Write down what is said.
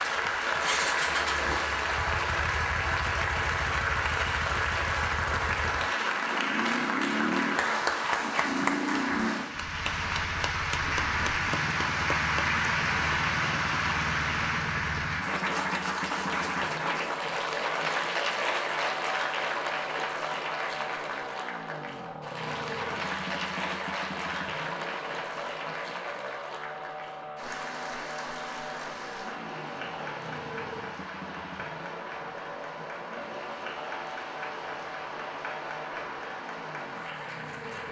(no speech)